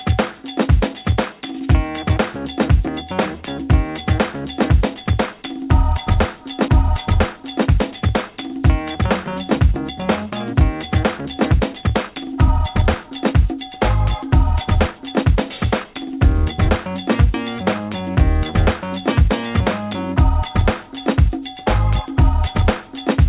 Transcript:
(no speech)